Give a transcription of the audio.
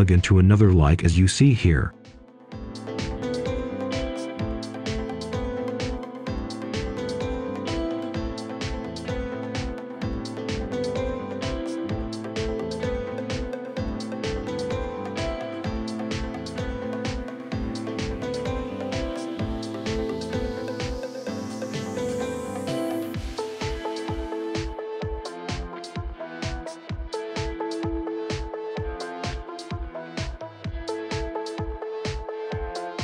into another like as you see here.